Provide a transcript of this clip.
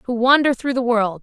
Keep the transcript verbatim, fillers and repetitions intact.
who wander through the world,